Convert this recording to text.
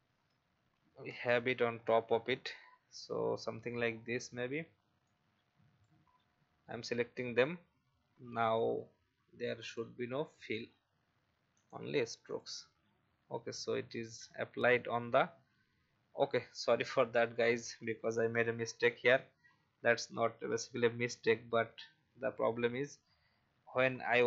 we have it on top of it, so something like this maybe. I'm selecting them. Now there should be no fill, only strokes. Okay, so it is applied on the, okay, sorry for that guys, because I made a mistake here. That's not basically a mistake, but the problem is when I